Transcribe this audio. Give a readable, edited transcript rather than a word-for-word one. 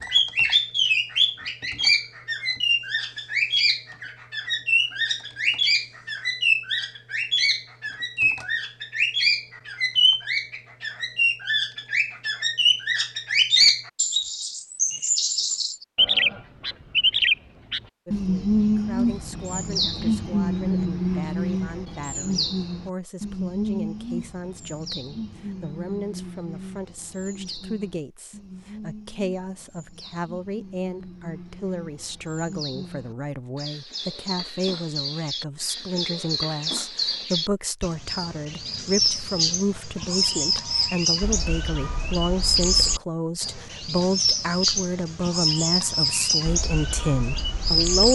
Crowding squadron after squadron and battery on battery. Horses plunging and caissons jolting. The remnants from the front surged through the gates. A chaos of cavalry and artillery struggling for the right of way. The cafe was a wreck of splinters and glass. The bookstore tottered, ripped from roof to basement, and the little bakery, long since closed, bulged outward above a mass of slate and tin. Alone